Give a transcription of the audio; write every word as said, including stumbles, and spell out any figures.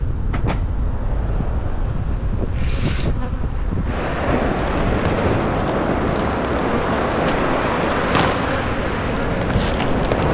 (no speech)